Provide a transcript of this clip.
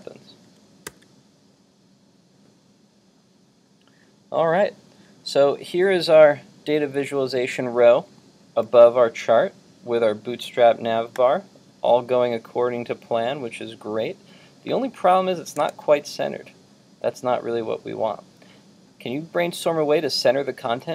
happens. All right, so here is our data visualization row above our chart with our Bootstrap navbar, all going according to plan, which is great. The only problem is it's not quite centered. That's not really what we want. Can you brainstorm a way to center the content